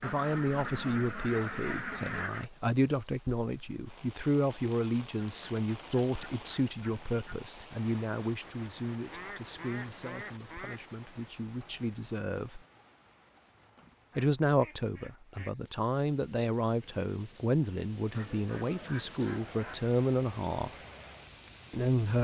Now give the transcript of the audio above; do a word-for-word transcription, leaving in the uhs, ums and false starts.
"If I am the officer you appeal to," said I, "I do not acknowledge you. You threw off your allegiance when you thought it suited your purpose, and you now wish to resume it to screen yourself from a punishment which you richly deserve." It was now October, and by the time that they arrived home Gwendolen would have been away from school for a term and a half.